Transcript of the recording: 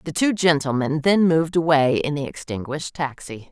The two gentlemen then moved away in the extinguished taxi.